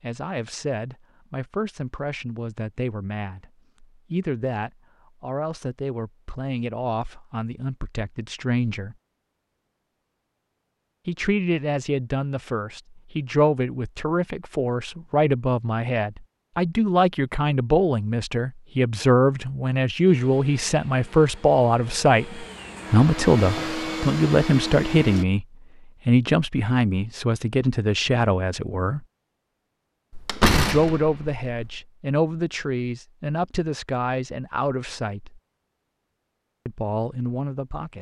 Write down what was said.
As I have said, my first impression was that they were mad. Either that, or else that they were playing it off on the unprotected stranger. He treated it as he had done the first. He drove it with terrific force right above my head. "I do like your kind of bowling, mister," he observed, when as usual he sent my first ball out of sight. "Now, Matilda, don't you let him start hitting me," and he jumps behind me so as to get into the shadow, as it were. He drove it over the hedge, and over the trees, and up to the skies, and out of sight. The ball in one of the pockets.